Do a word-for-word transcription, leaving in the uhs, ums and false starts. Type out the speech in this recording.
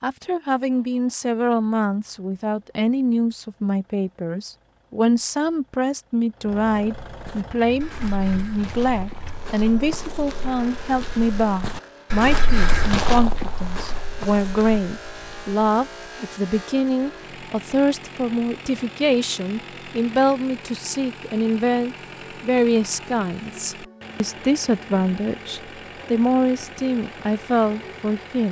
After having been several months without any news of my papers, when some pressed me to write, and blamed my neglect, an invisible hand held me back. My peace and confidence were great. Love, at the beginning, a thirst for mortification, impelled me to seek and invent various kinds. His disadvantage, the more esteem I felt for him.